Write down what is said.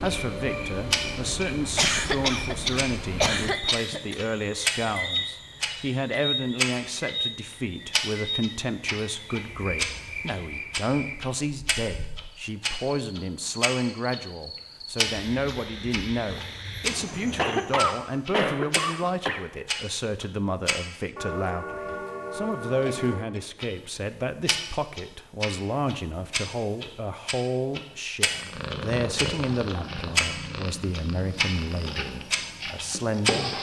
As for Victor, a certain scornful serenity had replaced the earlier scowls. He had evidently accepted defeat with a contemptuous good grief. No, he don't, 'cause he's dead. She poisoned him slow and gradual, so that nobody didn't know. It's a beautiful doll, and Bertha will be delighted with it, asserted the mother of Victor loudly. Some of those who had escaped said that this pocket was large enough to hold a whole ship. There, sitting in the lamplight, was the American lady, a slender,